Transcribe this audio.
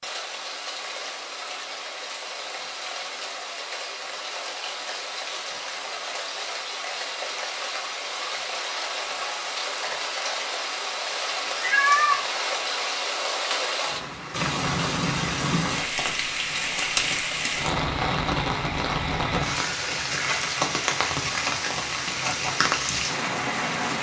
(no speech)